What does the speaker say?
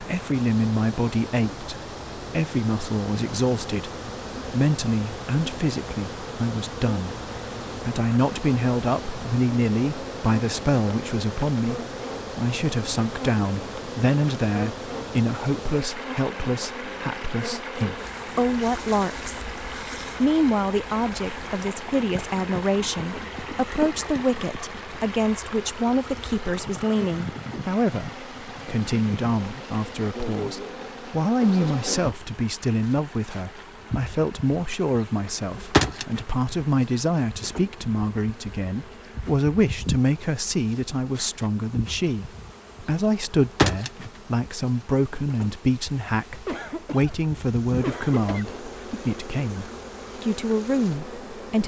Every limb in my body ached. Every muscle was exhausted. Mentally and physically I was done. Had I not been held up, willy-nilly, by the spell which was upon me, I should have sunk down, then and there, in a hopeless, helpless, hapless heap. Oh, what larks! Meanwhile the object of this hideous admiration approached the wicket against which one of the keepers was leaning. However, continued Armand after a pause, while I knew myself to be still in love with her, I felt more sure of myself, and part of my desire to speak to Marguerite again was a wish to make her see that I was stronger than she. As I stood there, like some broken and beaten hack, waiting for the word of command, it came. You to a room, and